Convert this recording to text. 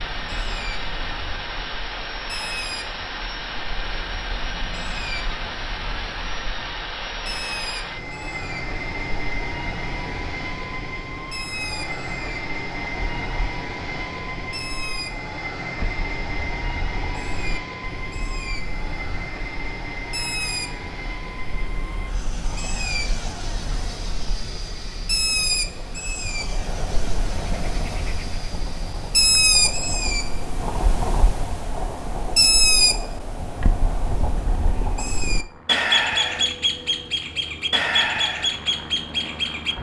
(no speech)